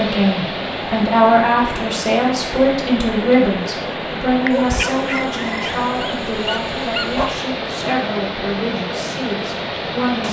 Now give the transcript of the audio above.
again, and our after-sail split into ribbons, bringing us so much in the trough of the water that we shipped several prodigious seas, one